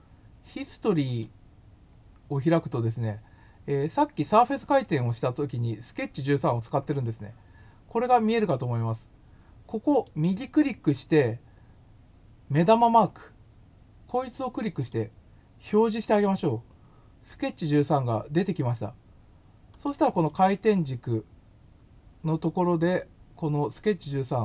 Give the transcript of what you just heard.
ヒストリーを開くとですね、さっきサーフェス回転をした時にスケッチ13を使ってるんですね。これが見えるかと思います。ここ右クリックして目玉マーク、こいつをクリックして表示してあげましょう。スケッチ13が出てきました。そしたらこの回転軸のところでこのスケッチ13